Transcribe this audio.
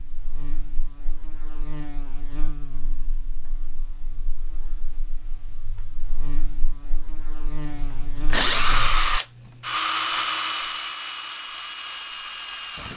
(no speech)